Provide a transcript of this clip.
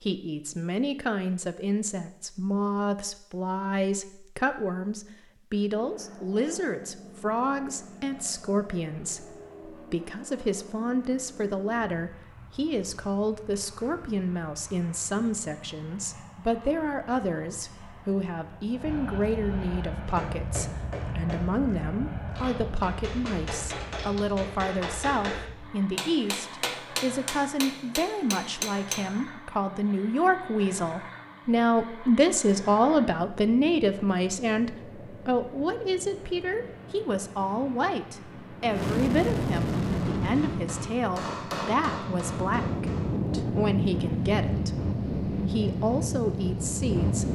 He eats many kinds of insects, moths, flies, cutworms, beetles, lizards, frogs, and scorpions. Because of his fondness for the latter, he is called the scorpion mouse in some sections, but there are others who have even greater need of pockets, and among them are the pocket mice. A little farther south, in the east, is a cousin very much like him called the New York weasel. Now, this is all about the native mice and, what is it, Peter? He was all white, every bit of him. The end of his tail, that was black, when he can get it. He also eats seeds